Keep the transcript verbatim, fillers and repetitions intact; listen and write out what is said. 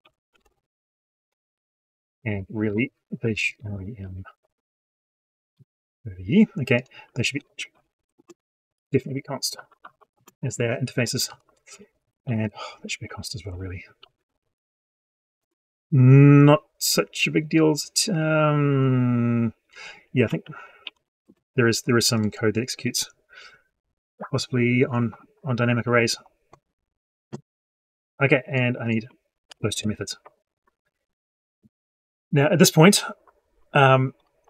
And really, they should, I am over here. Okay, they should be definitely be const as their interfaces. And oh, that should be a const as well, really. Not such a big deal. Um, yeah, I think there is there is some code that executes possibly on on dynamic arrays. Okay, and I need those two methods. Now, at this point, um,